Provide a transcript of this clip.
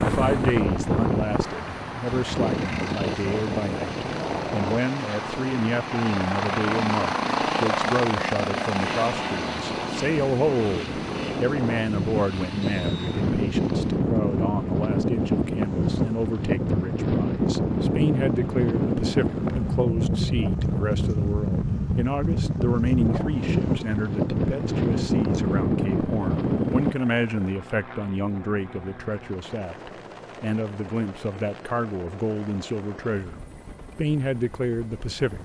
5 days the hunt lasted, never slackened by day or by night. And when, at 3 in the afternoon of a day in March, Jake's brother shouted from the crosstrees, "Sail ho!" every man aboard went mad with impatience to crowd on the last inch of canvas and overtake the rich prize. Spain had declared the Pacific a closed sea to the rest of the world. In August, the remaining 3 ships entered the tempestuous seas around Cape Horn. One can imagine the effect on young Drake of the treacherous act, and of the glimpse of that cargo of gold and silver treasure. Spain had declared the Pacific